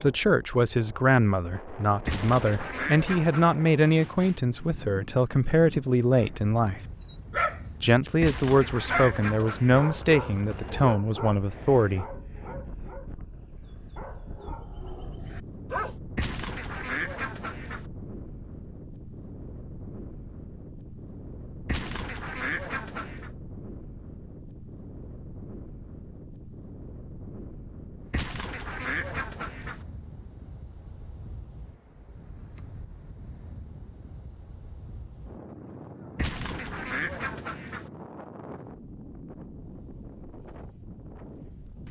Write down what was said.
The church was his grandmother, not his mother, and he had not made any acquaintance with her till comparatively late in life. Gently as the words were spoken, there was no mistaking that the tone was one of authority.